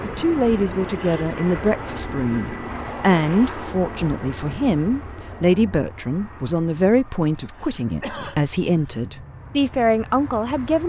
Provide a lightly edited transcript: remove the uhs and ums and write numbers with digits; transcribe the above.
The two ladies were together in the breakfast room, and, fortunately for him, Lady Bertram was on the very point of quitting it as he entered. Seafaring uncle had given